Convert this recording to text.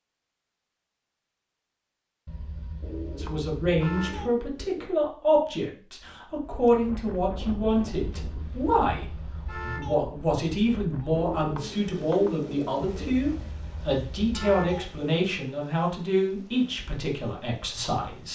It was arranged for a particular object, according to what you wanted. Why? Was it even more unsuitable than the other two? A detailed explanation of how to do each particular exercise.